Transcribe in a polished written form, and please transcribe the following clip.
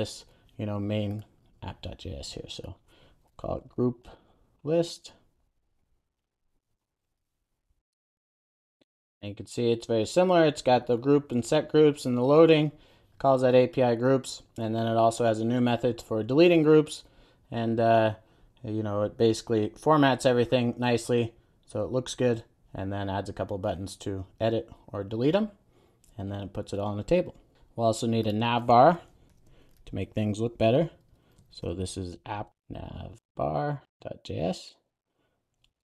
this, you know, main app.js here. So we'll call it group list. And you can see it's very similar. It's got the group and set groups and the loading. It calls that API groups. And then it also has a new method for deleting groups. And, you know, it basically formats everything nicely so it looks good. And then adds a couple buttons to edit or delete them. And then it puts it all in a table. We'll also need a nav bar to make things look better. So this is app nav bar.js.